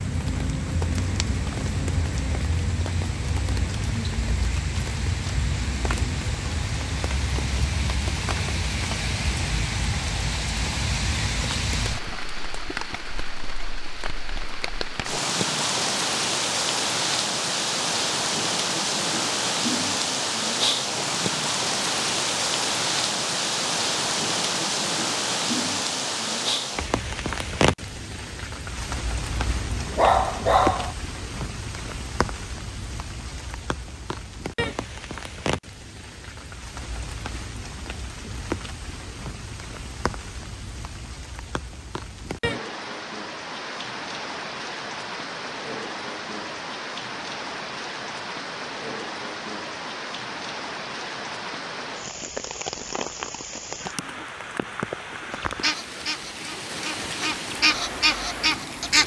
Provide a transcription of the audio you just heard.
(no speech)